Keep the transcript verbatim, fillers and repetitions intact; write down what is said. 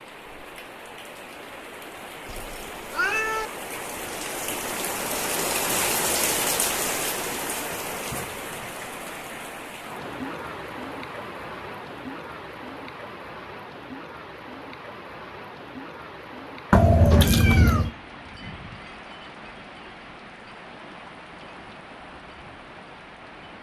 (no speech)